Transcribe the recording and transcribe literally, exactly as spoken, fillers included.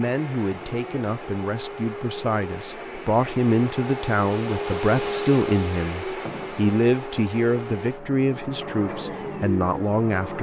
Men who had taken up and rescued Brasidas brought him into the town with the breath still in him. He lived to hear of the victory of his troops, and not long after